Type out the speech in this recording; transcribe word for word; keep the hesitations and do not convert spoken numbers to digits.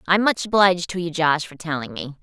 I'm much obliged to you, Josh, for telling me.